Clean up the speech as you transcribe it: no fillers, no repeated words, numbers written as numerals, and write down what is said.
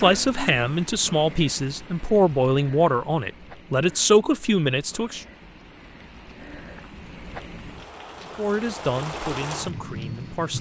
Slice of ham into small pieces and pour boiling water on it. Let it soak a few minutes before it is done, put in some cream and parsley.